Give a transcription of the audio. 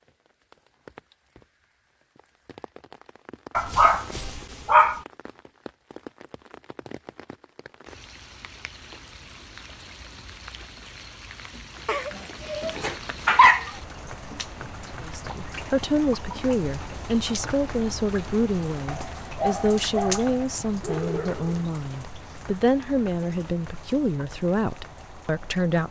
Her tone was peculiar, and she spoke in a sort of brooding way, as though she were weighing something in her own mind. But then her manner had been peculiar throughout. Mark turned out